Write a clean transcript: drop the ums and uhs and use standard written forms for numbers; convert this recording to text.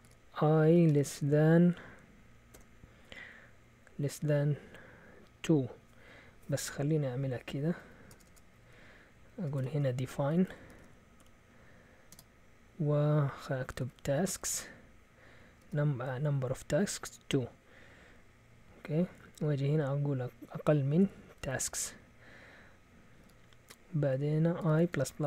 I less than 2. بس خليني اعملها كده، اقول هنا define واكتب tasks number of tasks 2. اوكي، واجي هنا اقول اقل من tasks، بعدين I++